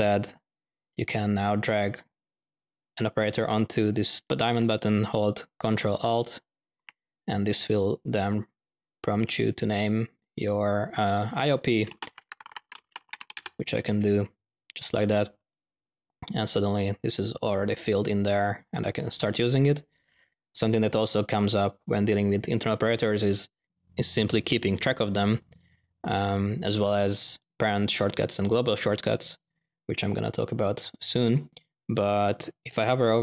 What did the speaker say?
Instead, you can now drag an operator onto this diamond button, hold Ctrl-Alt, and this will then prompt you to name your IOP, which I can do just like that. And suddenly this is already filled in there and I can start using it. Something that also comes up when dealing with internal operators is simply keeping track of them, as well as parent shortcuts and global shortcuts, which I'm going to talk about soon. But if I hover over